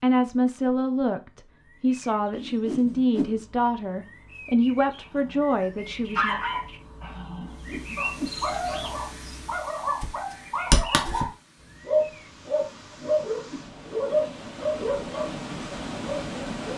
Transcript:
And as Messala looked, he saw that she was indeed his daughter, and he wept for joy that she was not.